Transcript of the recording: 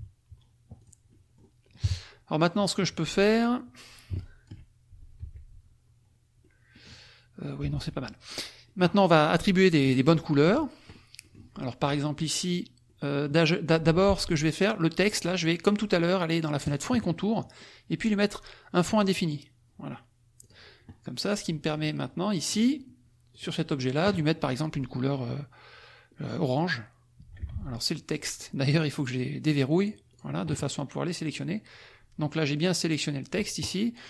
Alors maintenant, ce que je peux faire... oui, non, c'est pas mal. Maintenant, on va attribuer des bonnes couleurs. Alors par exemple ici, d'abord ce que je vais faire, le texte, là, je vais comme tout à l'heure aller dans la fenêtre fond et contour, et puis lui mettre un fond indéfini. Voilà. Comme ça, ce qui me permet maintenant ici, sur cet objet-là, de lui mettre par exemple une couleur orange. Alors c'est le texte. D'ailleurs, il faut que je les déverrouille, voilà, de façon à pouvoir les sélectionner. Donc là, j'ai bien sélectionné le texte ici.